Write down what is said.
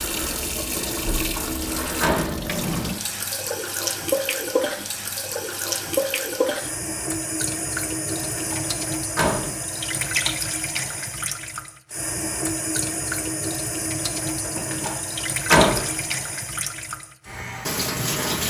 (no speech)